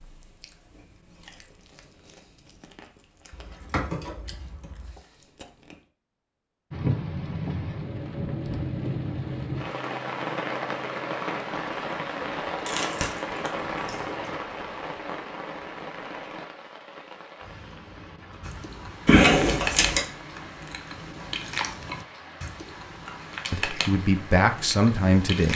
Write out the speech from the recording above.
He would be back sometime today.